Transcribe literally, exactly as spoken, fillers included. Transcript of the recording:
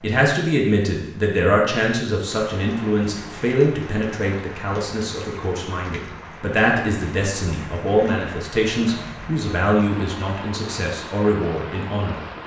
It has to be admitted that there are chances of such an influence failing to penetrate the callousness of the coarse-minded. But that is the destiny of all manifestations whose value is not in success or reward in honor.